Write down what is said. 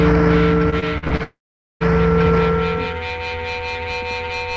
(no speech)